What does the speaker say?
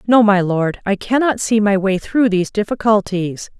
No, my lord, I cannot see my way through these difficulties.